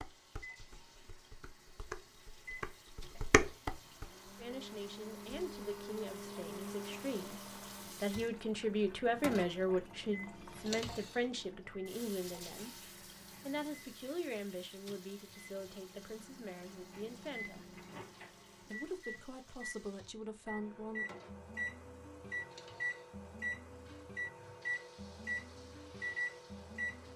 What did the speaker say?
Spanish nation and to the King of Spain is extreme, that he would contribute to every measure which should cement the friendship between England and them, and that his peculiar ambition would be to facilitate the prince's marriage with the Infanta. It would have been quite possible that you would have found one.